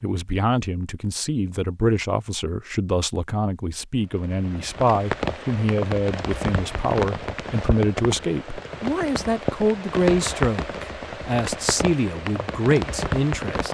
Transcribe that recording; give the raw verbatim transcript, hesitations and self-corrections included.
It was beyond him to conceive that a British officer should thus laconically speak of an enemy spy whom he had had within his power and permitted to escape. "Why is that called the Grey Stroke?" asked Celia with great interest.